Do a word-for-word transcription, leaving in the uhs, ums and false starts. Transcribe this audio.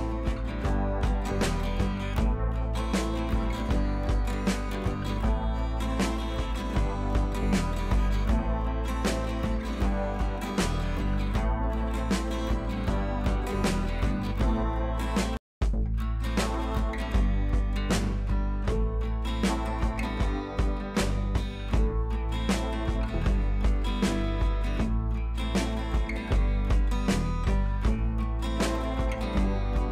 (no speech)